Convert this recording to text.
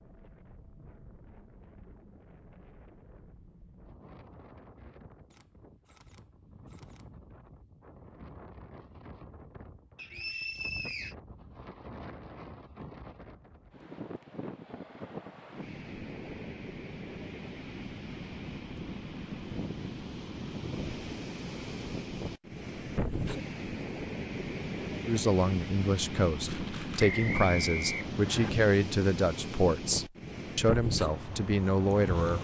Cruised along the English coast, taking prizes, which he carried to the Dutch ports. He showed himself to be no loiterer,